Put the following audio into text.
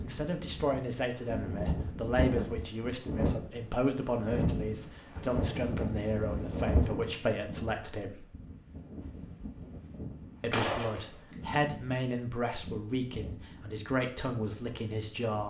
Instead of destroying his hated enemy, the labours which Eurystheus had imposed upon Hercules had only strengthened the hero in the fame for which fate had selected him. It was blood. Head, mane and breast were reeking, and his great tongue was licking his jaw.